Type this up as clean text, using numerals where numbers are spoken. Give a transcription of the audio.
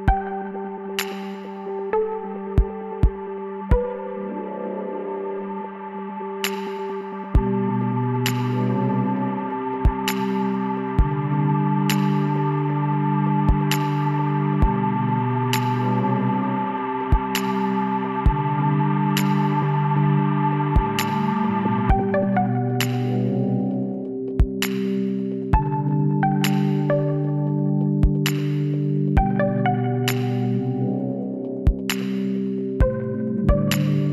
(no speech)